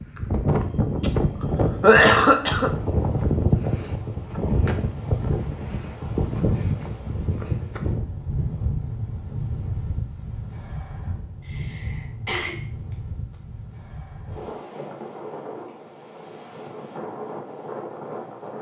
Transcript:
(no speech)